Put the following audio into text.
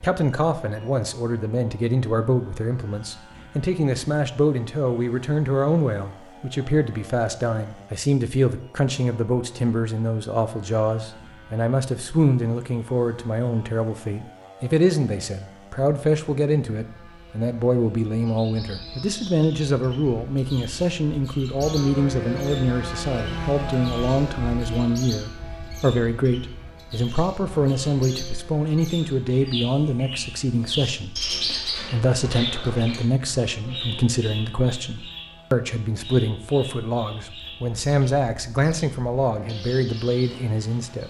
Captain Coffin at once ordered the men to get into our boat with their implements, and taking the smashed boat in tow, we returned to our own whale, which appeared to be fast dying. I seemed to feel the crunching of the boat's timbers in those awful jaws, and I must have swooned in looking forward to my own terrible fate. If it isn't, they said, Proudfesh will get into it, and that boy will be lame all winter. The disadvantages of a rule making a session include all the meetings of an ordinary society held during a long time as 1 year are very great. It is improper for an assembly to postpone anything to a day beyond the next succeeding session, and thus attempt to prevent the next session from considering the question. Birch had been splitting 4-foot logs when Sam's axe, glancing from a log, had buried the blade in his instep.